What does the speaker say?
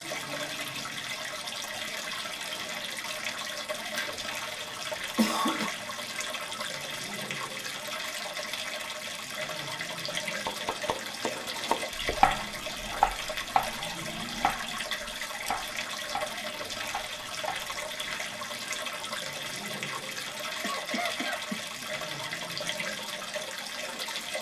(no speech)